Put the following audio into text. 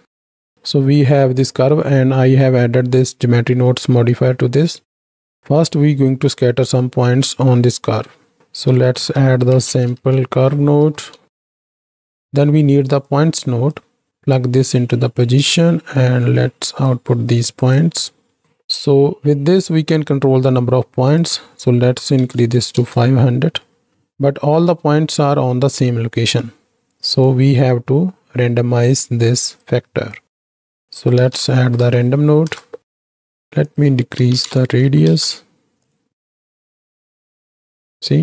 So we have this curve and I have added this geometry nodes modifier to this. First we're going to scatter some points on this curve. So let's add the sample curve node. Then we need the points node. Plug this into the position and let's output these points. So with this we can control the number of points. So let's increase this to 500. But all the points are on the same location. So we have to randomize this factor. So let's add the random node. Let me decrease the radius. See,